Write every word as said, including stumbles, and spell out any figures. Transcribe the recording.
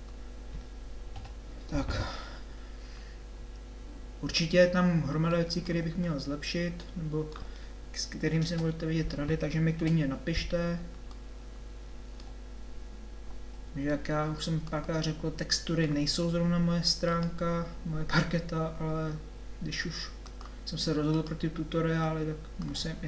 Tak. Určitě je tam hromada věcí, které bych měl zlepšit, nebo s kterým si budete vidět rady, takže mi klidně napište. Jak já už jsem párkrát řekl, textury nejsou zrovna moje stránka, moje parketa, ale když už jsem se rozhodl pro ty tutoriály, tak musím